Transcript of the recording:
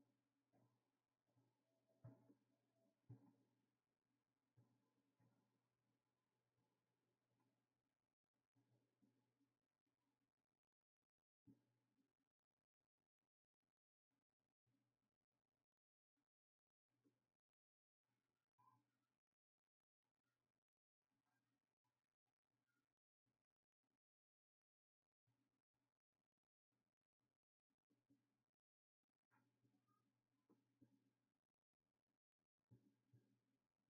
(no speech)